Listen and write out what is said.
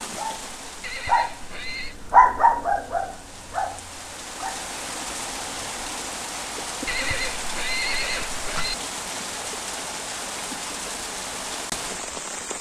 (no speech)